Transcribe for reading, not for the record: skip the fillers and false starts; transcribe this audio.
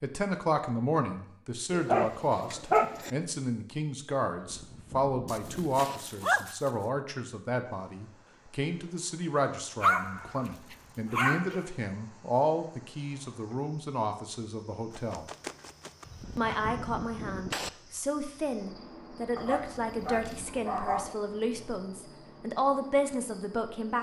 At 10 o'clock in the morning, the Sieur de Lacoste, ensign in the King's Guards, followed by 2 officers and several archers of that body, came to the city registrar named Clement, and demanded of him all the keys of the rooms and offices of the hotel. My eye caught my hand, so thin that it looked like a dirty skin purse full of loose bones, and all the business of the book came back